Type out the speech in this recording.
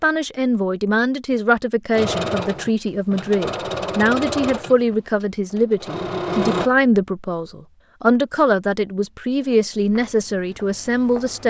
Spanish envoy demanded his ratification of the Treaty of Madrid. Now that he had fully recovered his liberty, he declined the proposal, under color that it was previously necessary to assemble the States